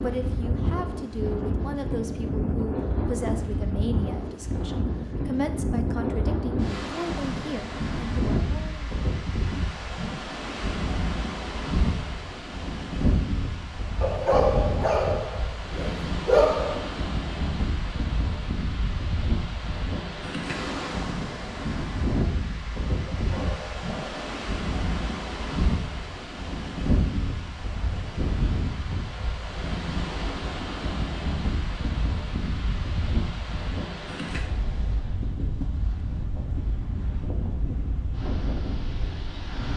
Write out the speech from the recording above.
But if you have to do with one of those people who possessed with a mania of discussion, commence by contradicting before they hear and who are